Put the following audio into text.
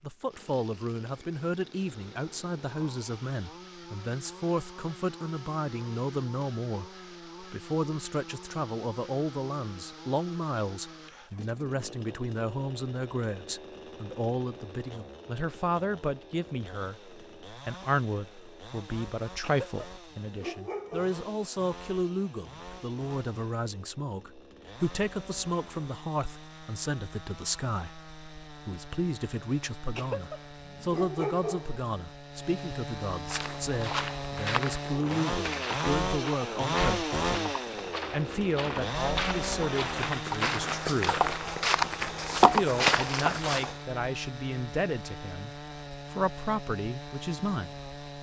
The footfall of ruin hath been heard at evening outside the houses of men, and thenceforth comfort and abiding know them no more. Before them stretcheth travel over all the lands, long miles, never resting between their homes and their graves, and all at the bidding of... Let her father but give me her, and Arnwood will be but a trifle in addition. There is also Kilulugo, the lord of arising smoke, who taketh the smoke from the hearth and sendeth it to the sky, who is pleased if it reacheth Pagana. So that the gods of Pagana, speaking to the gods, say, there is Kilulugo, doing the work on earth, and feel that all he asserted to Humphrey is true. Still, I do not like that I should be indebted to him for a property which is mine.